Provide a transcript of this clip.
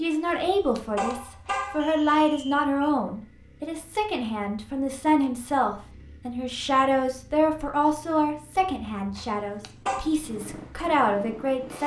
She is not able for this, for her light is not her own. It is second-hand from the sun himself, and her shadows therefore also are second-hand shadows, pieces cut out of the great